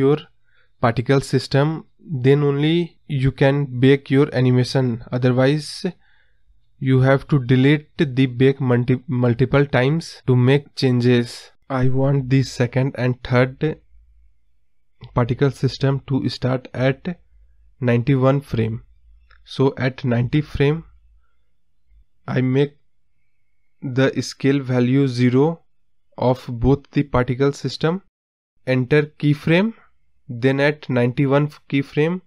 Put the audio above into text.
your particle system, then only you can bake your animation. Otherwise you have to delete the bake multiple times to make changes. I want the second and third particle system to start at 91 frame. So at 90 frame I make the scale value 0 of both the particle system, enter keyframe, then at 91 keyframe